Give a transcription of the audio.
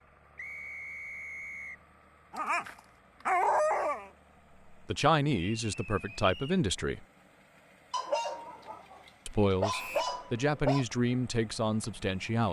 The Chinese is the perfect type of industry. Spoils, the Japanese dream takes on substantiality.